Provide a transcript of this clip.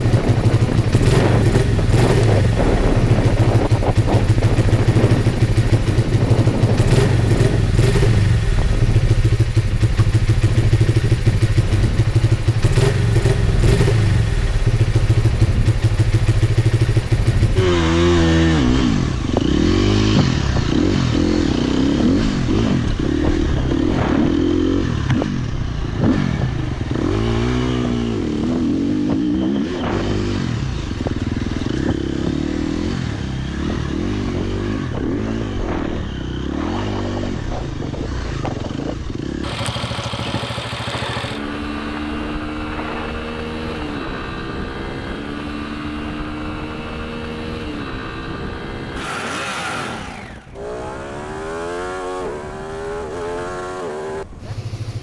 (no speech)